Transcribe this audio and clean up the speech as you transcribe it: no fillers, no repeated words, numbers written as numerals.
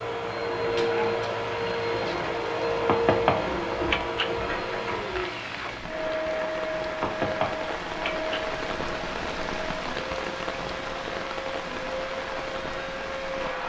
(no speech)